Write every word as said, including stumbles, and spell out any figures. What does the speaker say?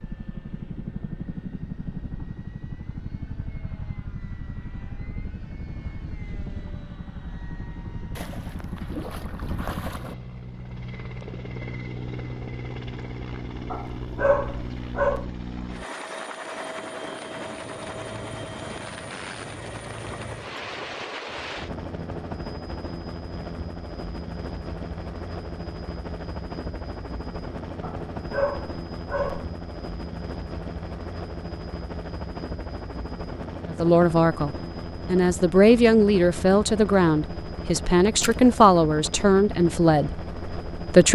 The Lord of Arkle, and as the brave young leader fell to the ground, his panic-stricken followers turned and fled.